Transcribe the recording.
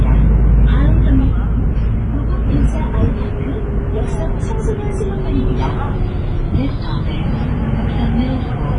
(no speech)